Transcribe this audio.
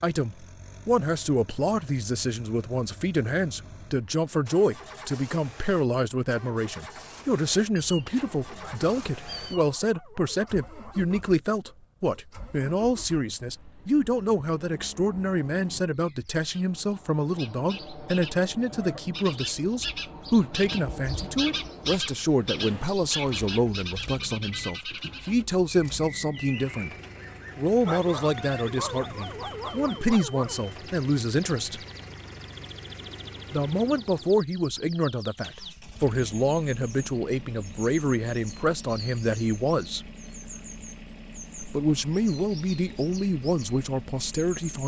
Item. One has to applaud these decisions with one's feet and hands, to jump for joy, to become paralyzed with admiration. Your decision is so beautiful, delicate, well said, perceptive, uniquely felt. What? In all seriousness, you don't know how that extraordinary man said about detaching himself from a little dog and attaching it to the keeper of the seals, who'd taken a fancy to it? Rest assured that when Palisar is alone and reflects on himself, he tells himself something different. Role models like that are disheartening. One pities oneself and loses interest. The moment before he was ignorant of the fact, for his long and habitual aping of bravery had impressed on him that he was. But which may well be the only ones which our posterity find